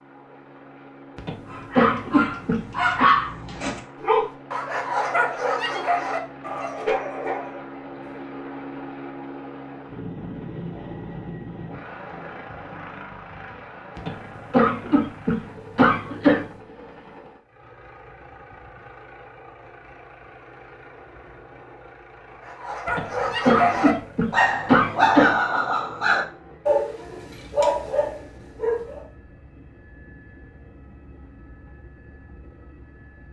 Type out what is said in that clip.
(no speech)